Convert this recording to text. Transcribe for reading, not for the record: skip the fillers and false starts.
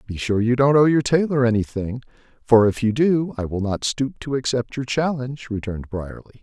Be sure you don't owe your tailor anything, for if you do, I will not stoop to accept your challenge," returned Brierly.